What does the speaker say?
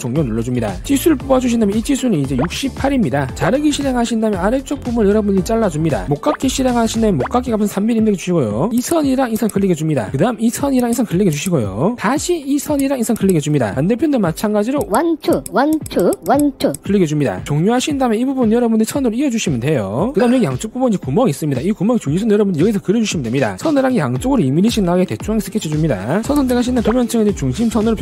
종료 눌러줍니다. 치수를 뽑아주신다면 이 치수는 이제 68입니다. 자르기 실행하신다면 아래쪽 부분을 여러분이 잘라줍니다. 목깎이 실행하신다면 목깎이 값은 3mm 입력해주시고요. 이 선이랑 이 선 클릭해줍니다. 그 다음 이 선이랑 이 선 클릭해주시고요. 다시 이 선이랑 이 선 클릭해줍니다. 반대편도 마찬가지로 1, 2 클릭해줍니다. 종료하신 다음에 이 부분 여러분이 선으로 이어주시면 돼요. 그 다음 여기 양쪽 부분에 구멍이 있습니다. 이 구멍 중심선 여러분이 여기서 그려주시면 됩니다. 선이랑 양쪽으로 2mm씩 나오게 대충 스케치해줍니다. 선 선택하신 다음 도면층을 중심선으로